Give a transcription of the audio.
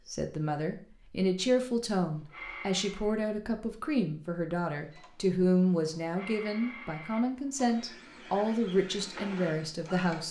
said the mother, in a cheerful tone, as she poured out a cup of cream for her daughter, to whom was now given, by common consent, all the richest and rarest of the house.